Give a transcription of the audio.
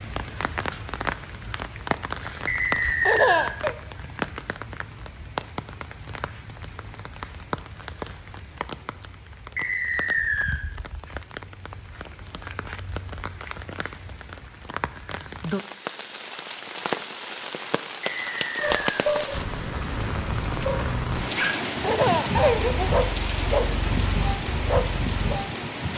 (no speech)